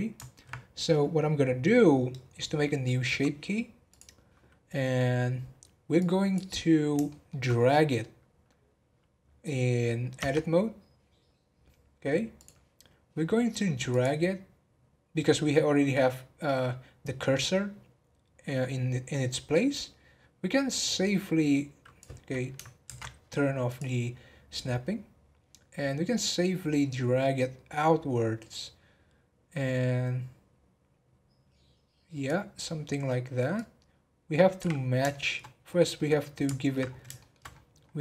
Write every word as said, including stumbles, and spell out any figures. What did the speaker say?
So what I'm going to do is to make a new shape key, and we're going to drag it in edit mode. Okay, we're going to drag it because we already have uh, the cursor uh, in, in its place. We can safely, okay, turn off the snapping, and we can safely drag it outwards, and yeah, something like that. We have to match, first we have to give it, we